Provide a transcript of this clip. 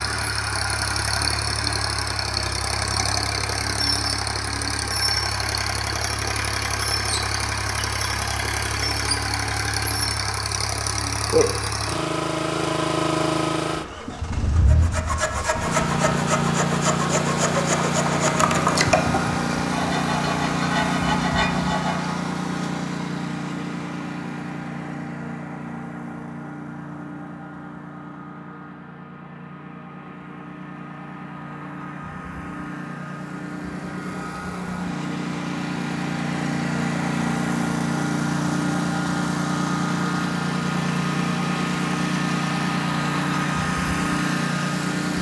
(no speech)